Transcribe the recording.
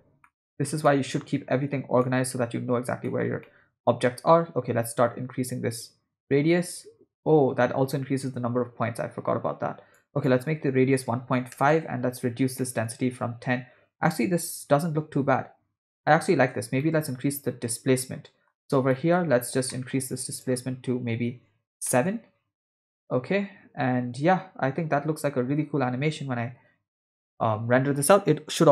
This is why you should keep everything organized so that you know exactly where your objects are. Okay, let's start increasing this radius. Oh, that also increases the number of points. I forgot about that. Okay, let's make the radius 1.5 and let's reduce this density from 10. Actually, this doesn't look too bad. I actually like this. Maybe let's increase the displacement. So over here, let's just increase this displacement to maybe 7. Okay, and yeah, I think that looks like a really cool animation when I render this out. It should